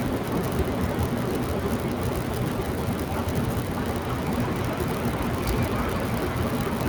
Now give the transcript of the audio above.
(no speech)